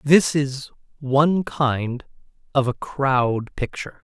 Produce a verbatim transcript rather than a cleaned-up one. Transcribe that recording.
This is one kind of a crowd picture.